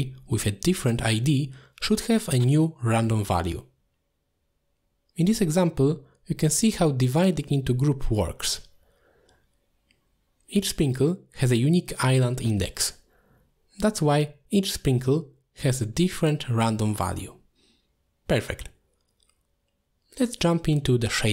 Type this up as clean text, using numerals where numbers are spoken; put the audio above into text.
with a different ID should have a new random value. In this example, you can see how dividing into group works. Each sprinkle has a unique island index. That's why each sprinkle has a different random value. Perfect. Let's jump into the shader